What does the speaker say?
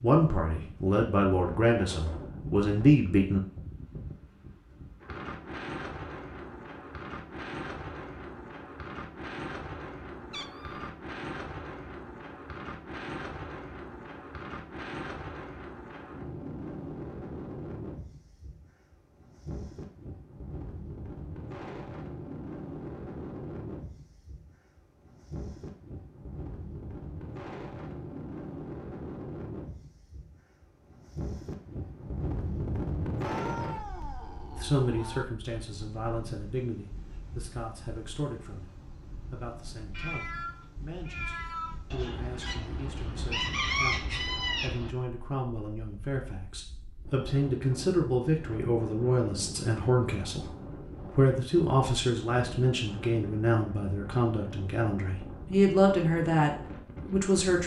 One party, led by Lord Grandison, was indeed beaten. So many circumstances of violence and indignity the Scots have extorted from them. About the same time, Manchester, who advanced from the eastern section of the province, having joined Cromwell and young Fairfax, obtained a considerable victory over the Royalists at Horncastle, where the two officers last mentioned gained renown by their conduct and gallantry. He had loved in her that which was her